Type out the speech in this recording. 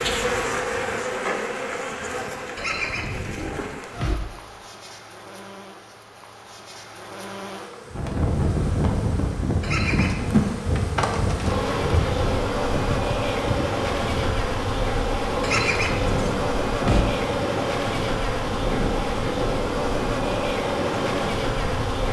(no speech)